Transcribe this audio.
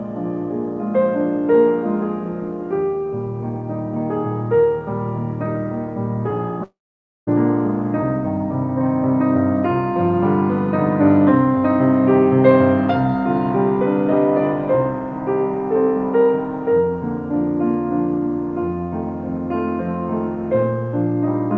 (no speech)